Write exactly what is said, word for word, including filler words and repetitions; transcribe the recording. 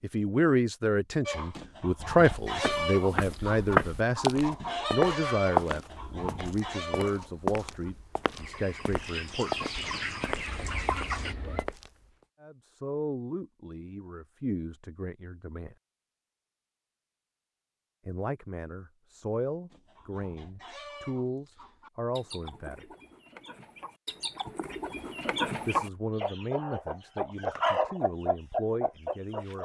If he wearies their attention with trifles, they will have neither vivacity nor desire left when he reaches words of Wall Street and skyscraper importance. Absolutely refuse to grant your demand. In like manner, soil, grain, tools are also emphatic. This is one of the main methods that you must continually employ in getting your